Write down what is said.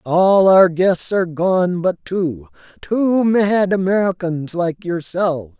All our guests are gone but two mad Americans like yourselves.